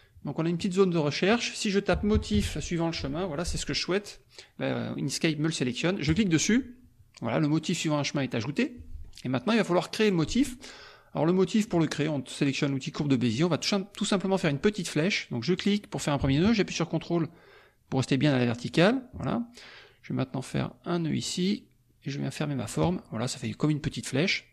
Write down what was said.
Donc on a une petite zone de recherche. Si je tape motif suivant le chemin, voilà, c'est ce que je souhaite. Inkscape me le sélectionne. Je clique dessus. Voilà, le motif suivant un chemin est ajouté. Et maintenant, il va falloir créer le motif. Alors le motif, pour le créer, on sélectionne l'outil courbe de Bézier. On va tout simplement faire une petite flèche. Donc je clique pour faire un premier nœud. J'appuie sur CTRL pour rester bien à la verticale. Voilà. Je vais maintenant faire un nœud ici. Et je viens fermer ma forme. Voilà, ça fait comme une petite flèche.